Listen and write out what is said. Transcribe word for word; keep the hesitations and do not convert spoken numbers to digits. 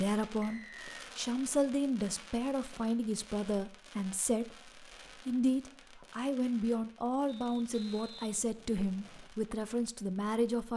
Thereupon, Shams al-Din despaired of finding his brother and said, "Indeed, I went beyond all bounds in what I said to him with reference to the marriage of